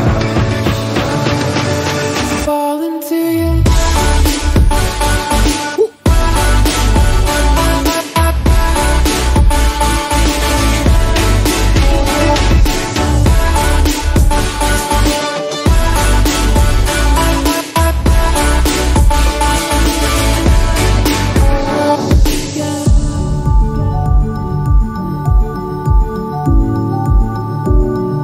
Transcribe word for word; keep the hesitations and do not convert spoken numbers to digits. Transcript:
(no speech)